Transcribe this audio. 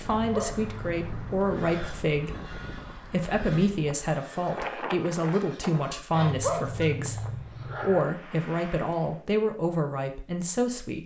Find a sweet grape or a ripe fig. If Epimetheus had a fault, it was a little too much fondness for figs. Or, if ripe at all, they were overripe and so sweet